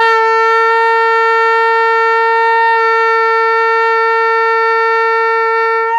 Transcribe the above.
(no speech)